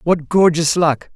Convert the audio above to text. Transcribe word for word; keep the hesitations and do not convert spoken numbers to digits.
What gorgeous luck!